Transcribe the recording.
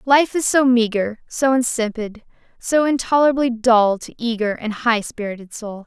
Life is so meager, so insipid, so intolerably dull to eager and high-spirited soul.